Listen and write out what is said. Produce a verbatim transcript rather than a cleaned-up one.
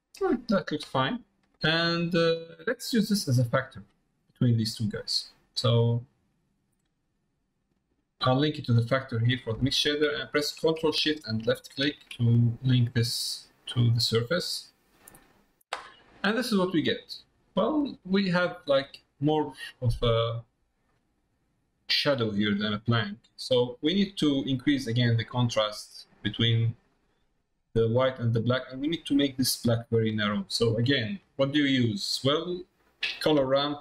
Oh, that looks fine. And uh, let's use this as a factor between these two guys. So I'll link it to the factor here for the mix shader and press Control Shift and left click to link this to the surface. And this is what we get. Well, we have like more of a shadow here than a plank. So we need to increase again the contrast between the white and the black, and we need to make this black very narrow. So again, what do you use? Well, color ramp